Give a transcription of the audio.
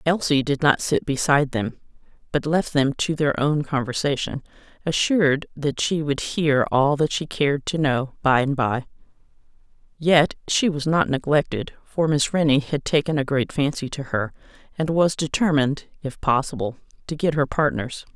Elsie did not sit beside them, but left them to their own conversation, assured that she would hear all that she cared to know by and by. Yet she was not neglected, for Miss Rennie had taken a great fancy to her, and was determined, if possible, to get her partners.